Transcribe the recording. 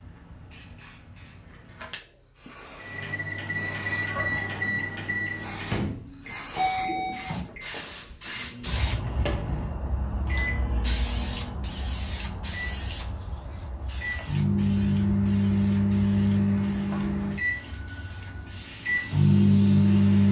(no speech)